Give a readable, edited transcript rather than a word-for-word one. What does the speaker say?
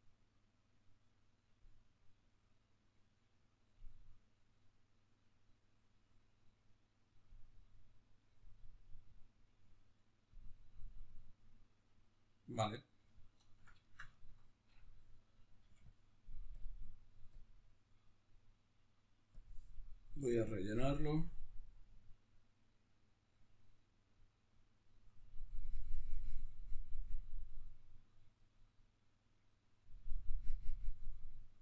Vale. Voy a rellenarlo.